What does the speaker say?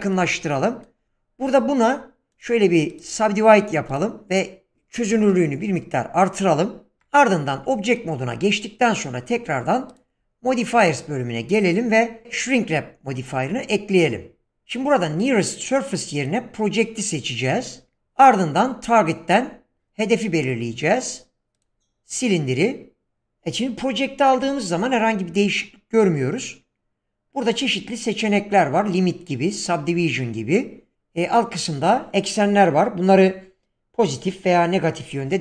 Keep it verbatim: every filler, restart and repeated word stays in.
yakınlaştıralım. Burada buna şöyle bir subdivide yapalım ve çözünürlüğünü bir miktar artıralım. Ardından Object moduna geçtikten sonra tekrardan Modifiers bölümüne gelelim ve Shrink Wrap modifier'ını ekleyelim. Şimdi burada Nearest Surface yerine Project'i seçeceğiz. Ardından Target'ten hedefi belirleyeceğiz. Silindiri. E şimdi Project'i aldığımız zaman herhangi bir değişiklik görmüyoruz. Burada çeşitli seçenekler var. Limit gibi, Subdivision gibi. E, alt kısımda eksenler var. Bunları pozitif veya negatif yönde